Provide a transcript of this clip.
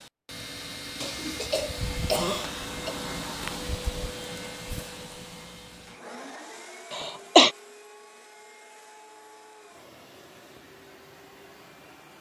(no speech)